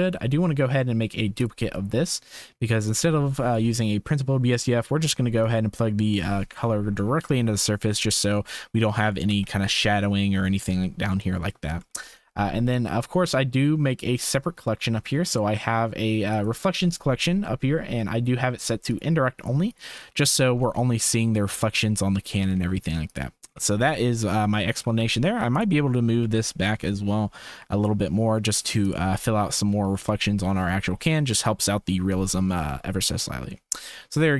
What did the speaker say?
I do want to go ahead and make a duplicate of this, because instead of using a printable BSDF, we're just going to go ahead and plug the color directly into the surface, just so we don't have any kind of shadowing or anything down here like that. And then of course I do make a separate collection up here. So I have a reflections collection up here, and I do have it set to indirect only, just so we're only seeing the reflections on the can and everything like that. So that is my explanation there. I might be able to move this back as well a little bit more, just to fill out some more reflections on our actual can. Just helps out the realism ever so slightly. So there you go.